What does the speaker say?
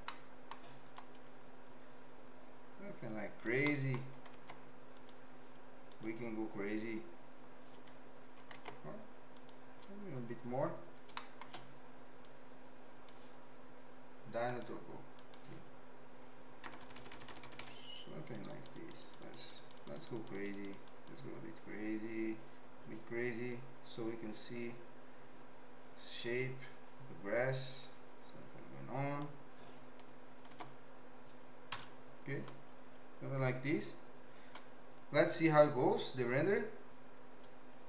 Moving like crazy. We can go crazy. A little bit more. Dino Turbo. Something like this. Let's go crazy. Let's go a bit crazy, so we can see shape of the grass. Something going on. Okay, something like this. Let's see how it goes, the render.